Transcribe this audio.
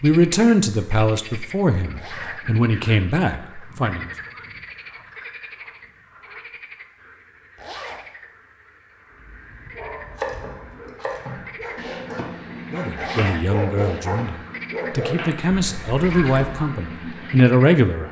We returned to the palace before him, and when he came back, finding us, when the young girl joined him to keep the chemist's elderly wife company, and at a regular